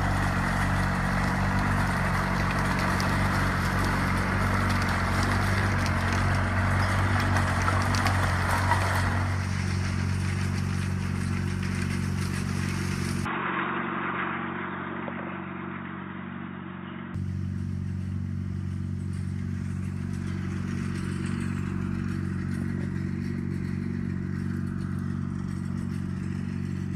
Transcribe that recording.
(no speech)